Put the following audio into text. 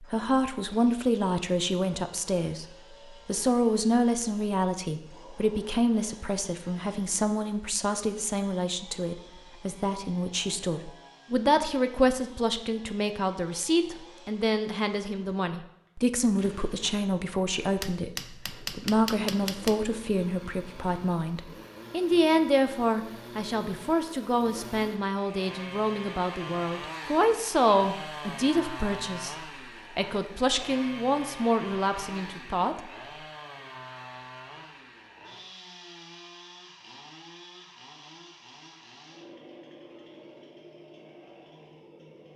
Her heart was wonderfully lighter as she went upstairs. The sorrow was no less in reality, but it became less oppressive from having someone in precisely the same relation to it as that in which she stood. With that, he requested Plushkin to make out the receipt and then handed him the money. Dixon would have put the chain on before she opened it, but Margaret had not a thought of fear in her preoccupied mind. In the end, therefore, I shall be forced to go and spend my old age in roaming about the world. Quite so, a deed of purchase, echoed Plushkin, once more relapsing into thought.